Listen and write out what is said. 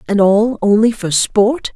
And all only for sport?